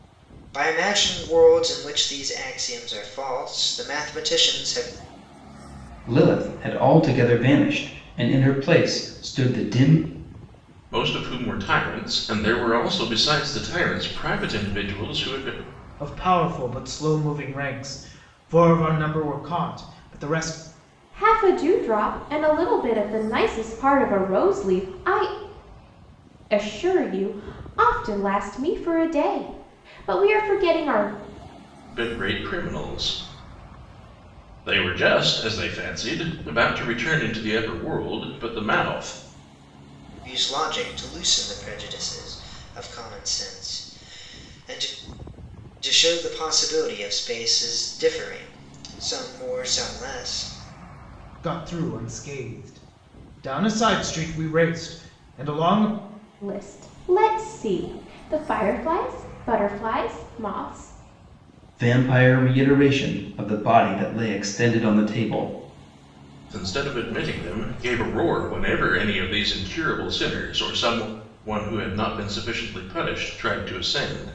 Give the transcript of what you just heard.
By imagining worlds in which these axioms are false, the mathematicians have... Lilith had altogether vanished, and in her place stood the dim... most of whom were tyrants, and there were also besides the tyrants private individuals who had been... of powerful but slow-moving ranks. 4 of our number were caught, but the rest... half a dewdrop and a little bit of the nicest part of a rose leaf, I assure you, often last me for a day. But we are forgetting our... been great criminals. They were just, as they fancied, about to return into the upper world, but the mouth... use logic to loosen the prejudices of common sense, and to show the possibility of spaces differing, some more, some less. Got through unscathed. Down a side street we raced, and along a... list. Let's see. The fireflies, butterflies, moths. Vampire reiteration of the body that lay extended on the table. Instead of admitting them, gave a roar whenever any of these incurable sinners or someone who had not been sufficiently punished tried to ascend.